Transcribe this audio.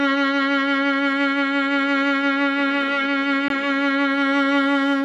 (no speech)